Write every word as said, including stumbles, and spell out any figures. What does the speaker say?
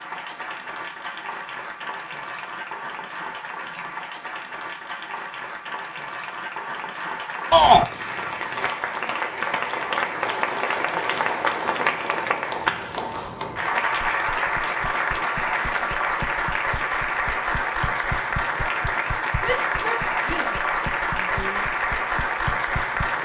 Oh!